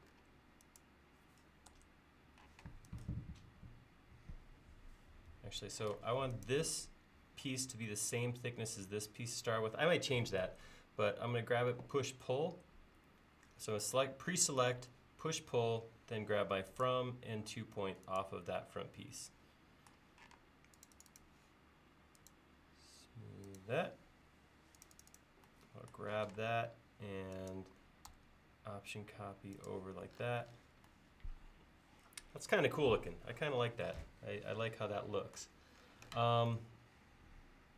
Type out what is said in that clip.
Actually, so I want this piece to be the same thickness as this piece to start with. I might change that, but I'm going to grab it, push, pull. So I'm going to pre-select, push, pull, then grab my from and to point off of that front piece. Smooth that. I'll grab that and option copy over like that. That's kind of cool looking. I kind of like that. I like how that looks.